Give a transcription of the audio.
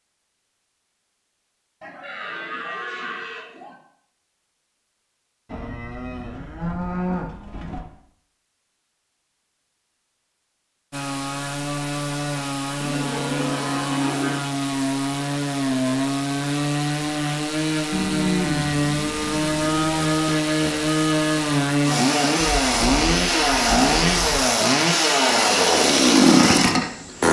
(no speech)